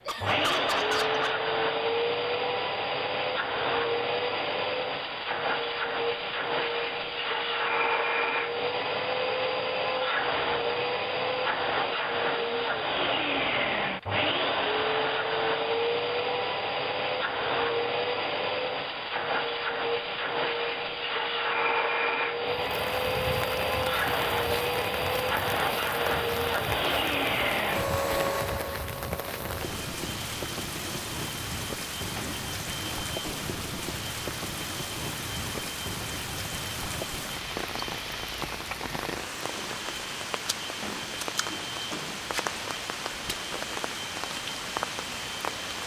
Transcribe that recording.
(no speech)